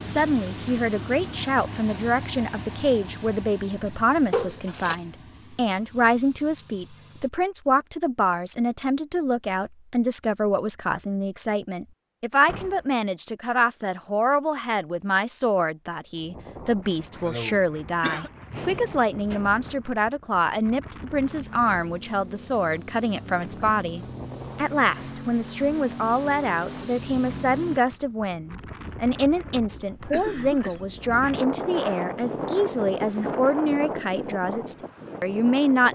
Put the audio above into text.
Suddenly, he heard a great shout from the direction of the cage where the baby hippopotamus was confined, and, rising to his feet, the Prince walked to the bars and attempted to look out and discover what was causing the excitement. "If I can but manage to cut off that horrible head with my sword," thought he, "the beast will surely die." Quick as lightning the monster put out a claw and nipped the Prince's arm which held the sword, cutting it from its body. At last, when the string was all let out, there came a sudden gust of wind, and in an instant poor Zingle was drawn into the air as easily as an ordinary kite draws its tail. You may not